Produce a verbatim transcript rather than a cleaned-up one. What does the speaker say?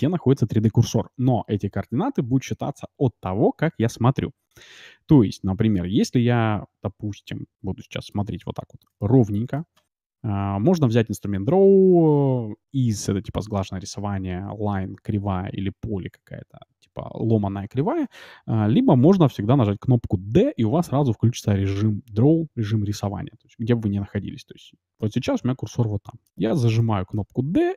где находится три дэ-курсор. Но эти координаты будут считаться от того, как я смотрю. То есть, например, если я, допустим, буду сейчас смотреть вот так вот ровненько, можно взять инструмент Draw, из, это типа сглаженное рисование, line, кривая или поле какая-то, типа ломаная кривая, либо можно всегда нажать кнопку D, и у вас сразу включится режим Draw, режим рисования, то есть где бы вы ни находились. То есть вот сейчас у меня курсор вот там. Я зажимаю кнопку D,